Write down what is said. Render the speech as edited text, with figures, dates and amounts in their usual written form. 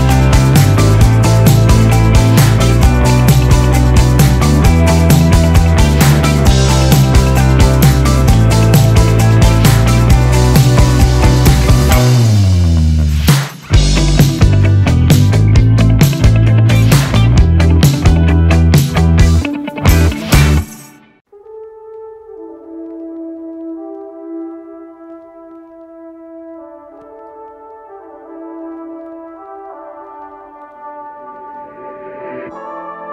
(no speech)